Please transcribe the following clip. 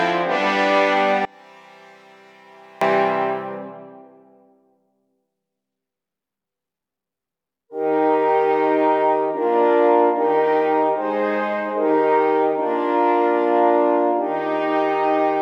(no speech)